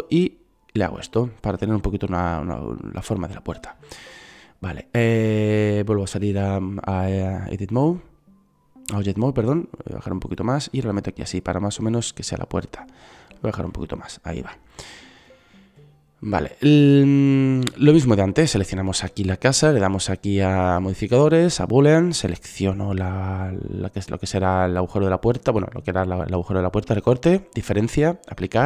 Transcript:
y le hago esto para tener un poquito la forma de la puerta. Vale, vuelvo a salir a Edit Mode, a Object Mode, perdón, voy a bajar un poquito más y lo meto aquí así para más o menos que sea la puerta. Voy a bajar un poquito más, ahí va. Vale, lo mismo de antes, seleccionamos aquí la casa, le damos aquí a modificadores, a Boolean, selecciono lo que será el agujero de la puerta, bueno, lo que era el agujero de la puerta, recorte, diferencia, aplicar.